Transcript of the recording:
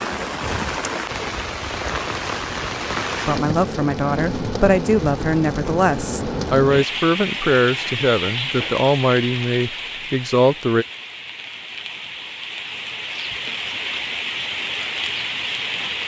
About my love for my daughter, but I do love her nevertheless. I raise fervent prayers to heaven that the Almighty may exalt the